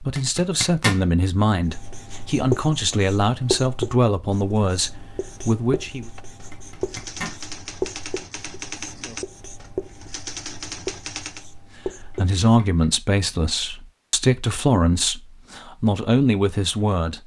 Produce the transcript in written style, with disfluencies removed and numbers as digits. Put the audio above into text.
But instead of settling them in his mind, he unconsciously allowed himself to dwell upon the words with which he... and his arguments baseless. Stick to Florence, not only with his word,